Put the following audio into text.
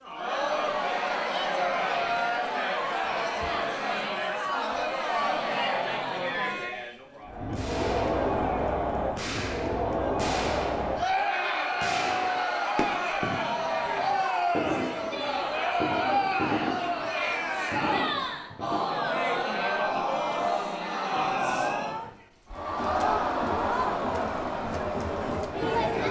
(no speech)